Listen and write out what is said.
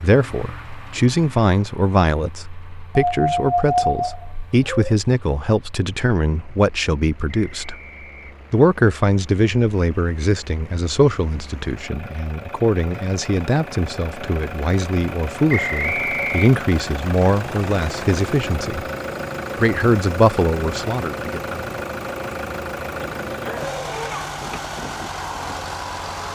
Therefore, choosing vines or violets, pictures or pretzels, each with his nickel helps to determine what shall be produced. The worker finds division of labor existing as a social institution, and according as he adapts himself to it wisely or foolishly, it increases more or less his efficiency. Great herds of buffalo were slaughtered to get